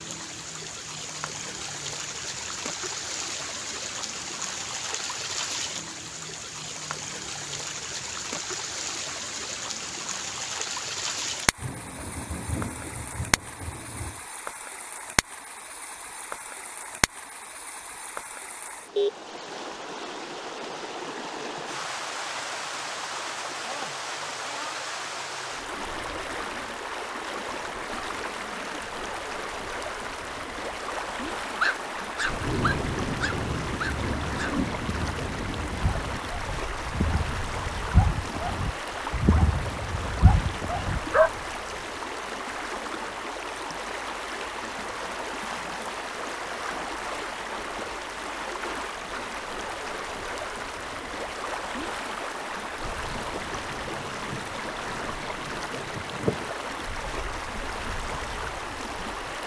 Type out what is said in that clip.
(no speech)